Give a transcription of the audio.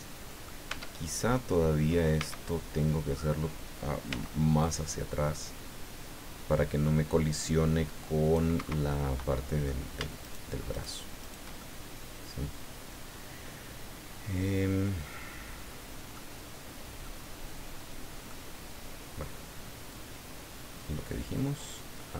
Quizá todavía esto tengo que hacerlo más hacia atrás para que no me colisione con la parte del brazo. ¿Sí? Bueno, lo que dijimos,